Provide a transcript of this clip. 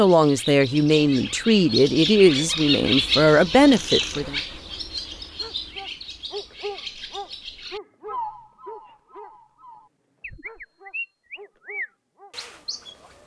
So long as they are humanely treated, it is, we may infer, a benefit for them.